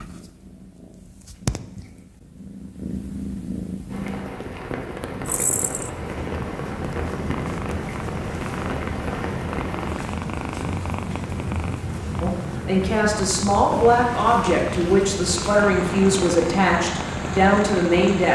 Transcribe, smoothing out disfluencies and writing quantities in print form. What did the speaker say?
And cast a small black object to which the sputtering fuse was attached down to the main deck.